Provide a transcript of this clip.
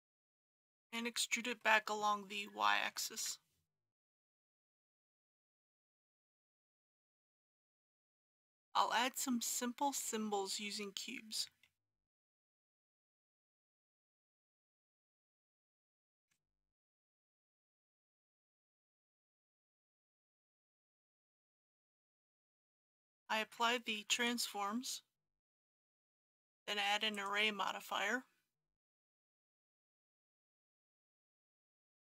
And extrude it back along the y-axis. I'll add some simple symbols using cubes. I apply the transforms, then add an array modifier.